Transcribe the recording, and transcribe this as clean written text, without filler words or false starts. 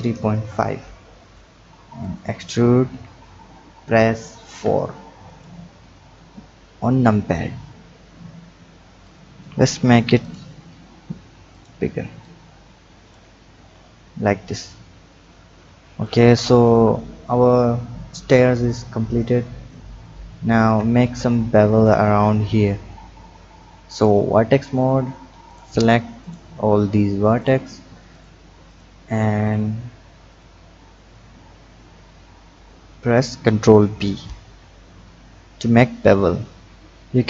3.5, extrude, press 4 on numpad. Let's make it bigger like this. Okay, so our stairs is completed. Now make some bevel around here. So vertex mode, select all these vertex and press Ctrl B to make bevel. You